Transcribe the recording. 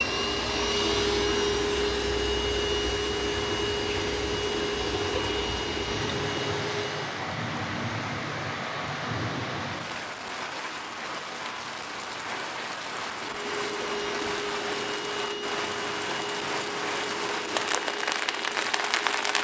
(no speech)